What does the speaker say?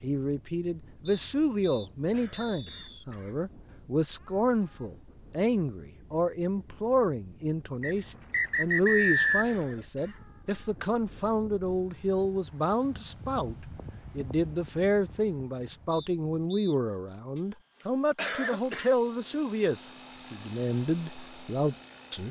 He repeated Vesuvio many times, however, with scornful, angry, or imploring intonations, and Louise finally said if the confounded old hill was bound to spout, it did the fair thing by spouting when we were around. "How much to the Hotel Vesuvius?" he demanded, without